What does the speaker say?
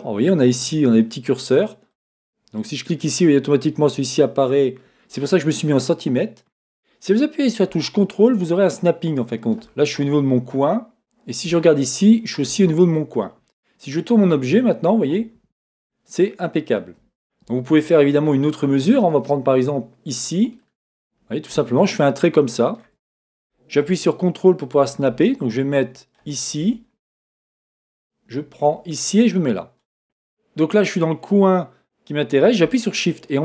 vous voyez, on a ici, on a des petits curseurs. Donc si je clique ici, vous voyez, automatiquement celui-ci apparaît. C'est pour ça que je me suis mis en centimètres. Si vous appuyez sur la touche CTRL, vous aurez un snapping en fin de compte. Là, je suis au niveau de mon coin. Et si je regarde ici, je suis aussi au niveau de mon coin. Si je tourne mon objet maintenant, vous voyez, c'est impeccable. Donc vous pouvez faire évidemment une autre mesure. On va prendre par exemple ici. Vous voyez, tout simplement, je fais un trait comme ça. J'appuie sur CTRL pour pouvoir snapper. Donc je vais mettre ici. Je prends ici et je me mets là. Donc là, je suis dans le coin qui m'intéresse. J'appuie sur SHIFT et